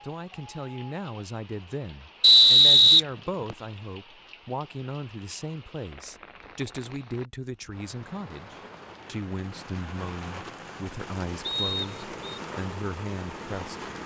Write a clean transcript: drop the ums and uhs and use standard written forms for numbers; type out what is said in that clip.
So I can tell you now as I did then, and as we are both, I hope, walking on to the same place, just as we did to the trees and cottage." She winced and moaned, with her eyes closed and her hand pressed